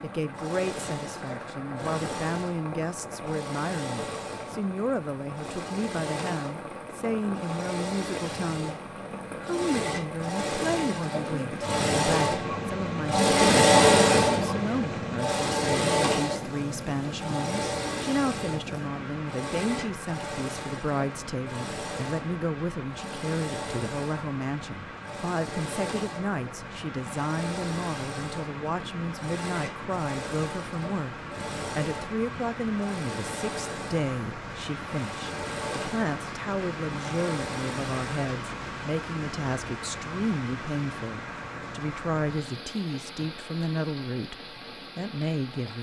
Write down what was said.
It gave great satisfaction while the family and guests were admiring it. Senora Vallejo took me by the hand, saying in her musical tongue, "Come with children and play while we wait." In fact, some of my students to Sonoma are these 3 Spanish homes. She now finished her modeling with a dainty centerpiece for the bride's table, and let me go with her when she carried it to the Vallejo mansion. 5 consecutive nights she designed and modeled until the watchman's midnight cry drove her from work, and at 3 o'clock in the morning of the 6th day she finished. The plants towered luxuriantly above our heads, making the task extremely painful. To be tried as a tea steeped from the nettle root. That may give